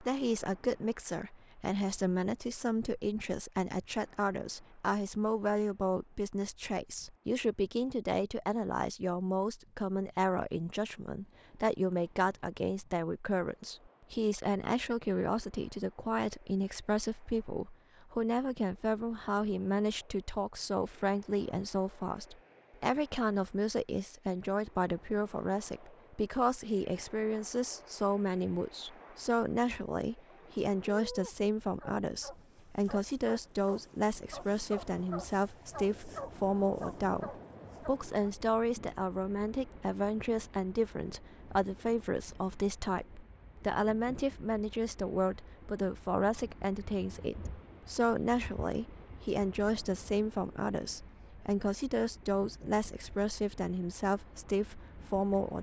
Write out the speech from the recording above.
That he is a good mixer and has the magnetism to interest and attract others are his most valuable business traits. You should begin today to analyze your most common error in judgment that you may guard against their recurrence. He is an actual curiosity to the quiet, inexpressive people who never can fathom how he managed to talk so frankly and so fast. Every kind of music is enjoyed by the pure thoracic because he experiences so many moods. So naturally, he enjoys the same from others and considers those less expressive than himself stiff, formal, or dull. Books and stories that are romantic, adventurous, and different are the favorites of this type. The Alimentive manages the world, but the thoracic entertains it. So naturally, he enjoys the same from others and considers those less expressive than himself stiff, formal, or